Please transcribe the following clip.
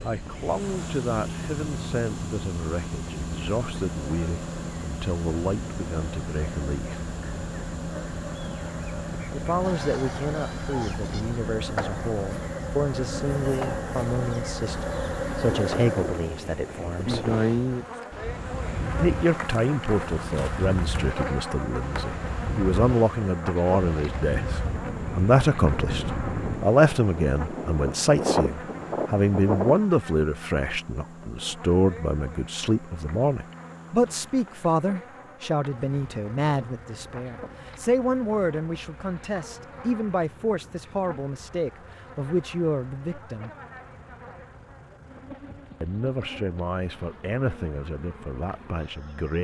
I clung to that heaven-sent bit of wreckage, exhausted and weary, until the light began to break and leave. It follows that we cannot prove that the universe as a whole forms a single harmonious system, such as Hegel believes that it forms. Take your time, Portlethorpe, remonstrated Mr. Lindsay. He was unlocking a drawer in his desk, and that accomplished, I left him again and went sightseeing, having been wonderfully refreshed and restored by my good sleep of the morning. "But speak, father," shouted Benito, mad with despair. "Say one word and we shall contest, even by force, this horrible mistake, of which you are the victim." I'd never stray my eyes for anything as I did for that batch of grey